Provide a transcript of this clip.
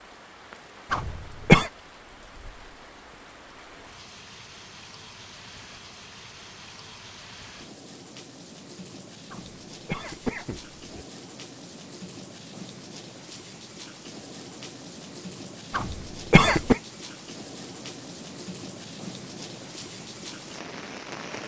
(no speech)